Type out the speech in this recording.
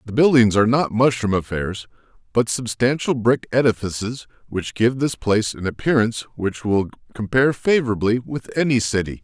The buildings are not mushroom affairs, but substantial brick edifices which give this place an appearance which will compare favorably with any city.